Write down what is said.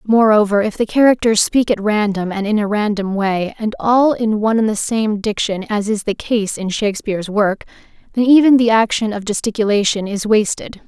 Moreover, if the characters speak at random and in a random way, and all in one and the same diction as is the case in Shakespeare's work, then even the action of gesticulation is wasted.